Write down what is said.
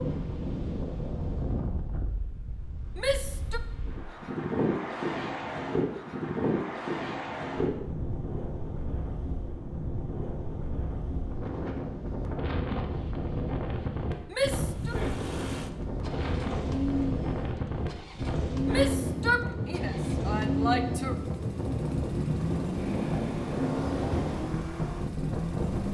Mr. Penis, I'd like to...